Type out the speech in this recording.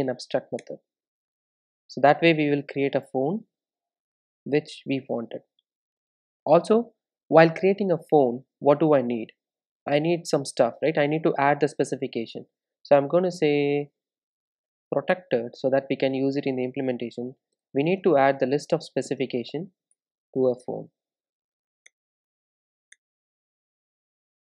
in abstract method. So that way we will create a phone which we wanted. Also, while creating a phone, what do I need? I need some stuff, right? I need to add the specification. So I'm going to say protected so that we can use it in the implementation. We need to add the list of specification to a phone.